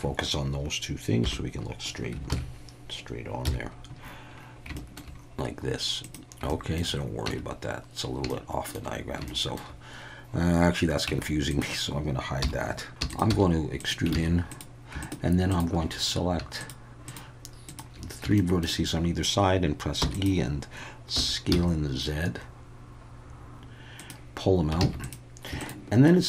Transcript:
focus on those two things so we can look straight on there like this. Okay, so don't worry about that. It's a little bit off the diagram. So actually that's confusing me, so I'm going to hide that. I'm going to extrude in, and then I'm going to select 3 vertices on either side and press E and scale in the Z. Pull them out. And then